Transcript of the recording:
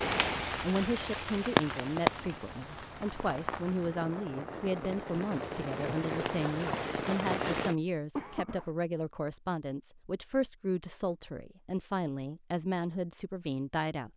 and when his ship came to England met frequently, and twice, when he was on leave, we had been for months together under the same roof, and had for some years kept up a regular correspondence, which first grew desultory, and finally, as manhood supervened, died out.